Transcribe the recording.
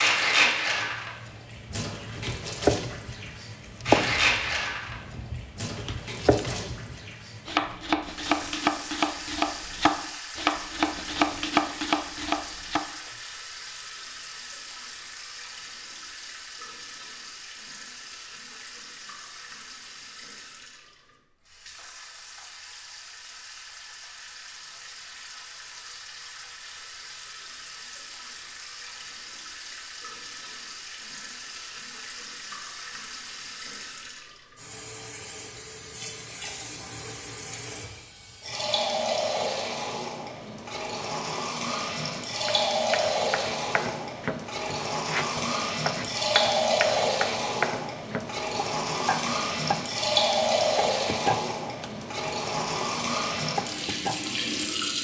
(no speech)